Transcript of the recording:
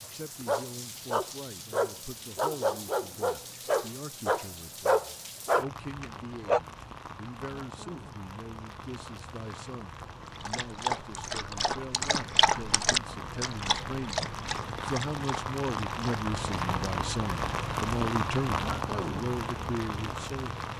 Accept these ill forthright, and I will put the whole of you to death. The architect replied, O king of the air, in very sooth we know that this is thy son. Now wottest that we fail not until the prince attending the praise. So how much more with never sing thy son? The more return not by the will of the Creator of soul.